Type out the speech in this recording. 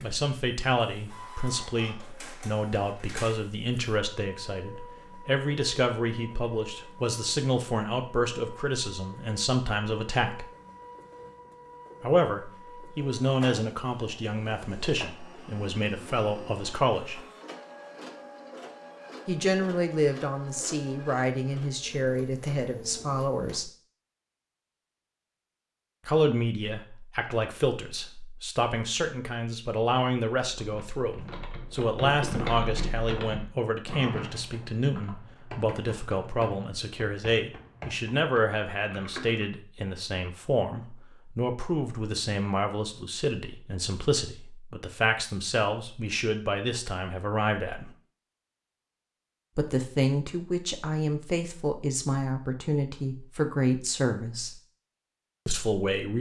by some fatality, principally, no doubt, because of the interest they excited. Every discovery he published was the signal for an outburst of criticism and sometimes of attack. However, he was known as an accomplished young mathematician and was made a fellow of his college. He generally lived on the sea, riding in his chariot at the head of his followers. Colored media act like filters, stopping certain kinds but allowing the rest to go through. So at last in August, Halley went over to Cambridge to speak to Newton about the difficult problem and secure his aid. He should never have had them stated in the same form, nor proved with the same marvelous lucidity and simplicity, but the facts themselves we should by this time have arrived at. But the thing to which I am faithful is my opportunity for great service. Useful way